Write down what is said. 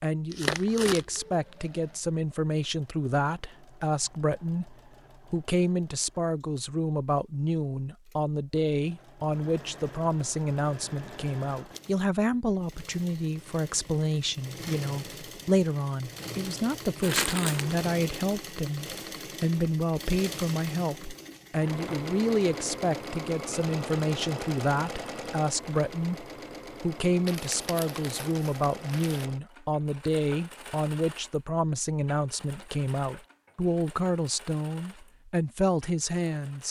and you really expect to get some information through that? Asked Breton, who came into Spargo's room about noon on the day on which the promising announcement came out. You'll have ample opportunity for explanation, later on. It was not the first time that I had helped and been well paid for my help. And you really expect to get some information through that? Asked Breton, who came into Spargo's room about noon on the day on which the promising announcement came out. To old Cardlestone, and felt his hands